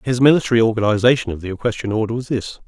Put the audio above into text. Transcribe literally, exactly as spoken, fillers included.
His military organisation of the Equestrian Order was this.